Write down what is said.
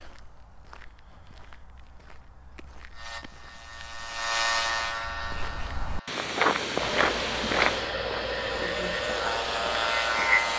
Mhm.